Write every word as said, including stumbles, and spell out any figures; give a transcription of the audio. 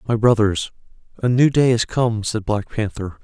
"My brothers, a new day has come," said Black Panther.